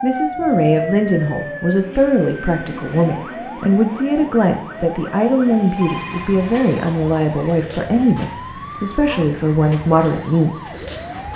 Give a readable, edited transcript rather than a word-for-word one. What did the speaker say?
Mrs. Murray of Lindenholm was a thoroughly practical woman, and would see at a glance that the idle young beauty would be a very unreliable wife for anyone, especially for one of moderate means.